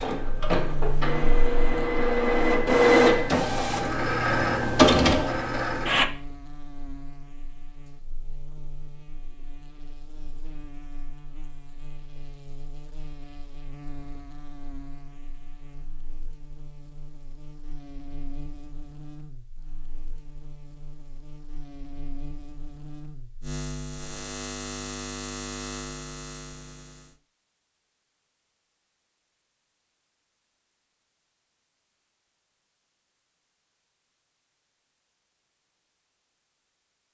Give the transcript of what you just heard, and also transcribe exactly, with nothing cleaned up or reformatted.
(no speech)